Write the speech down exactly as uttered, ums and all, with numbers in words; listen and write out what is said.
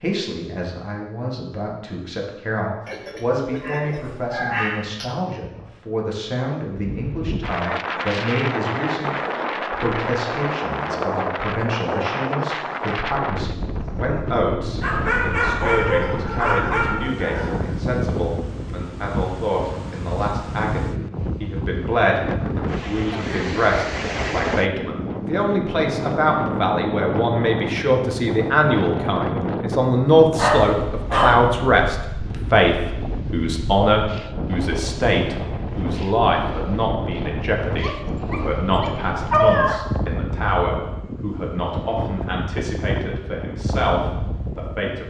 hastily as I was about to accept Carol, was before me professing a nostalgia for the sound of the English tongue that made his recent protestations of provincial assurance, hypocrisy. When Oates, in the scourging, was carried into Newgate insensible, and Athol thought, in the last agony, he had been bled, his wounds had been dressed by Bateman. The only place about the valley where one may be sure to see the annual kind is on the north slope of Cloud's Rest, Faith, whose honour, whose estate, whose life had not been in jeopardy, who had not passed months in the tower, who had not often anticipated for himself the fate of